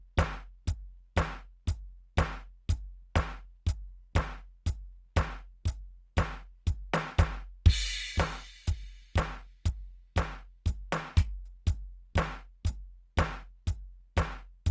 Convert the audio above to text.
(no speech)